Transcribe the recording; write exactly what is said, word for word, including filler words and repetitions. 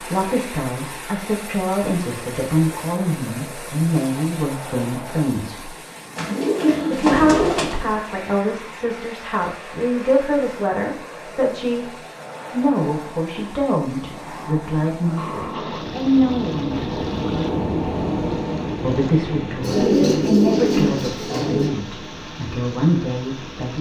Like a child, I said Charles insisted upon calling him a man with twin friends. If you happen to pass my eldest sister's house, will you give her this letter? Said she. No, of course you don't, replied Mother. And no one. Over this retort, I never told her until one day that